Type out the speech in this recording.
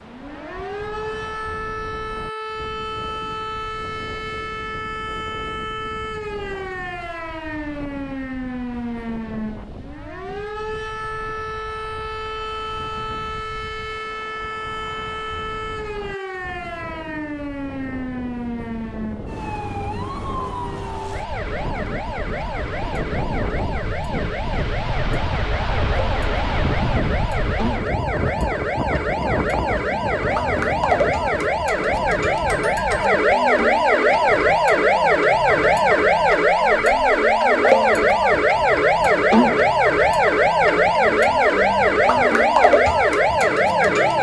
(no speech)